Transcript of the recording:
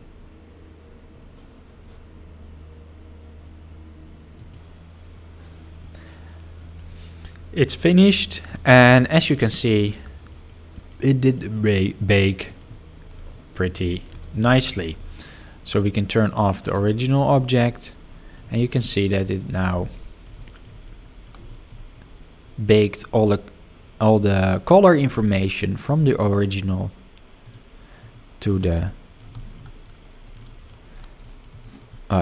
It's finished, and as you can see, it did bake pretty nicely. So we can turn off the original object, and you can see that it now baked all the color information from the original to the